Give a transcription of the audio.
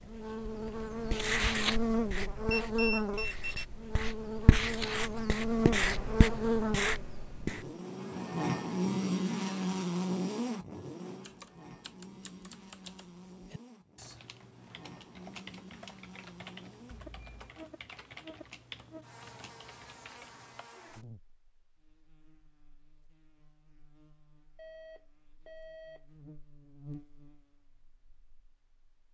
(no speech)